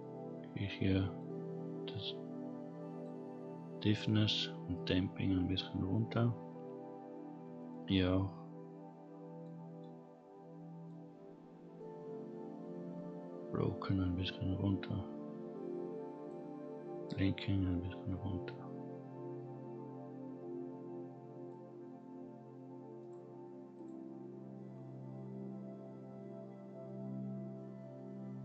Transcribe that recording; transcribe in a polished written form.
Krijg je de stiffness und Damping ein bisschen runter. Ja. Broken ein bisschen runter. Linking ein bisschen runter.